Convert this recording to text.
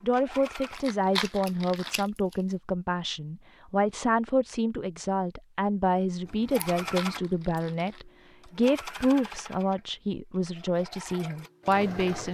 Dorriforth fixed his eyes upon her with some tokens of compassion, while Sandford seemed to exult, and by his repeated welcomes to the baronet, gave proofs how much he was rejoiced to see him. Wide basin